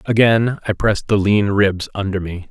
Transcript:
Again, I pressed the lean ribs under me.